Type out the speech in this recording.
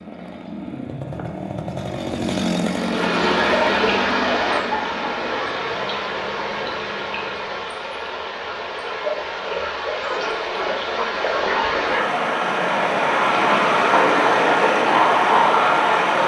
(no speech)